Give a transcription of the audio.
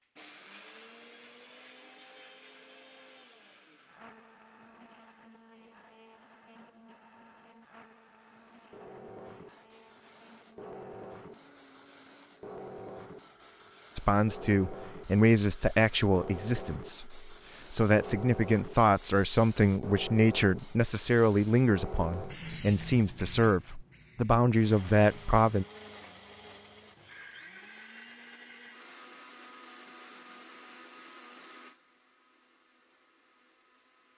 Responds to and raises to actual existence, so that significant thoughts are something which nature necessarily lingers upon and seems to serve the boundaries of that province.